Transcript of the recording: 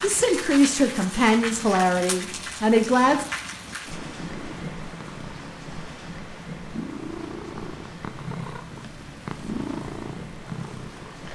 This increased her companion's hilarity, and a glad